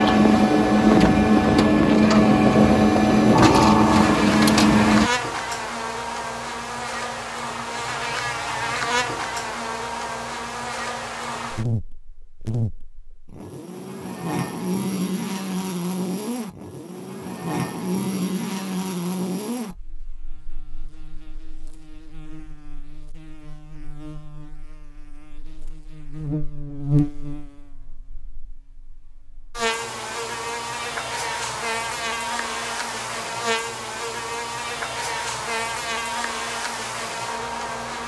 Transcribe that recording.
(no speech)